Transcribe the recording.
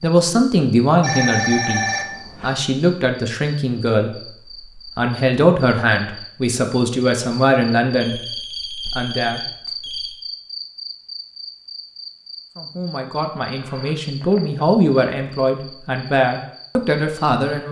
There was something divine in her beauty. As she looked at the shrinking girl and held out her hand, we supposed you were somewhere in London, and there, from whom I got my information, told me how you were employed and where. I looked at her father and